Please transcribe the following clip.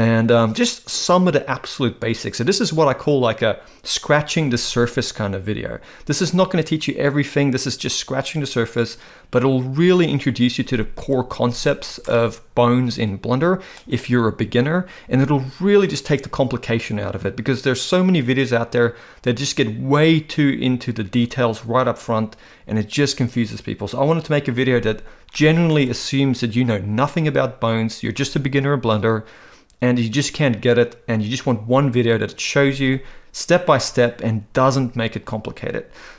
and just some of the absolute basics. So this is what I call like a scratching the surface kind of video. This is not going to teach you everything. This is just scratching the surface, but it'll really introduce you to the core concepts of bones in Blender if you're a beginner, and it'll really just take the complication out of it, because there's so many videos out there that just get way too into the details right up front, and it just confuses people. So I wanted to make a video that genuinely assumes that you know nothing about bones, you're just a beginner in Blender, and you just can't get it, and you just want one video that shows you step by step and doesn't make it complicated.